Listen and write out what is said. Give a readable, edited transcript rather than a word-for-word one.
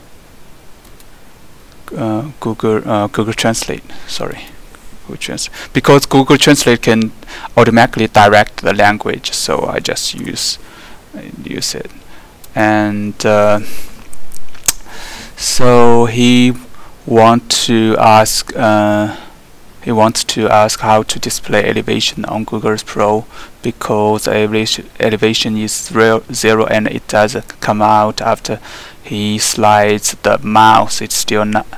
Google Translate. Sorry, because Google Translate can automatically direct the language, so I just use it. And so he wants to ask how to display elevation on Google Pro, because elevation is 0 and it doesn't come out after he slides the mouse. It's still not